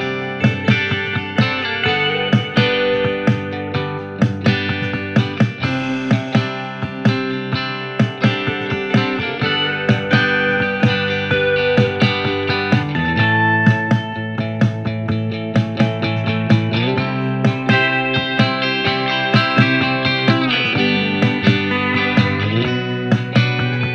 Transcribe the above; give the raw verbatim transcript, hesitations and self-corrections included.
(no speech)